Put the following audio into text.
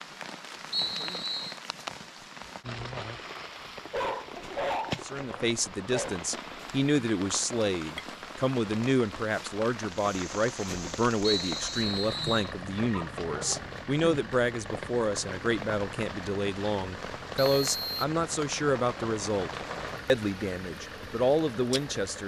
In the face at the distance, he knew that it was Slade, come with a new and perhaps larger body of riflemen to burn away the extreme left flank of the Union force. We know that Bragg is before us and a great battle can't be delayed long. Fellows, I'm not so sure about the result. Deadly damage, but all of the Winchesters